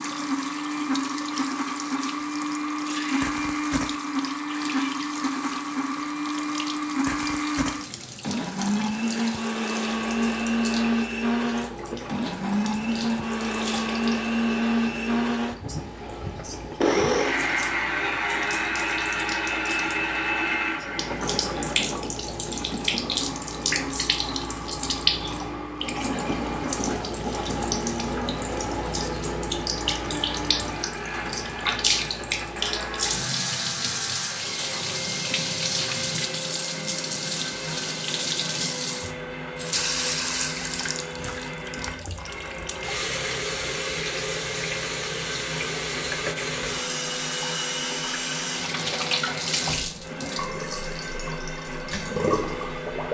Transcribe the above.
(no speech)